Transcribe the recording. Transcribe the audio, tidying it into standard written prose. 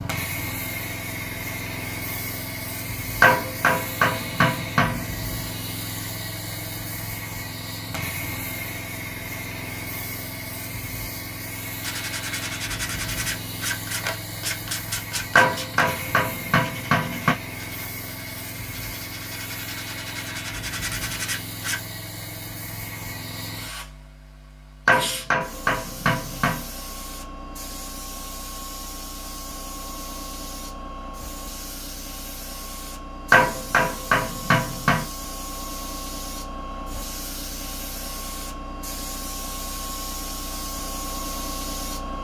(no speech)